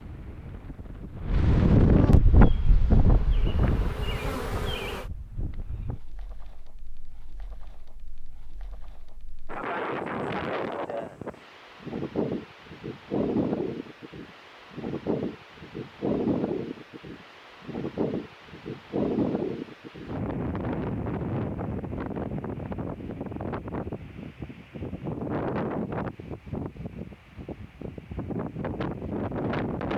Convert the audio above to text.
(no speech)